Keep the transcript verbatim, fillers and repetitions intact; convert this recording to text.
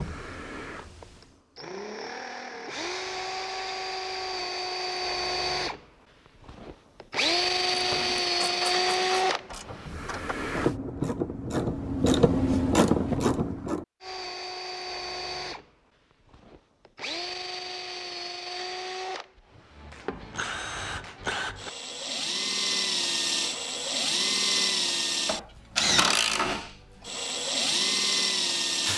(no speech)